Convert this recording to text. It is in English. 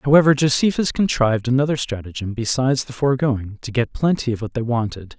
However, Josephus contrived another stratagem besides the foregoing to get plenty of what they wanted,